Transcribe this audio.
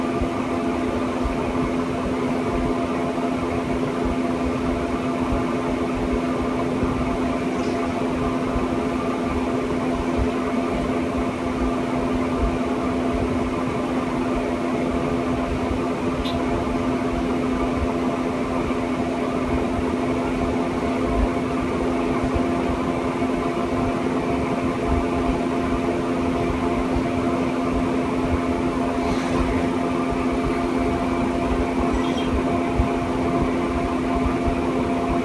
(no speech)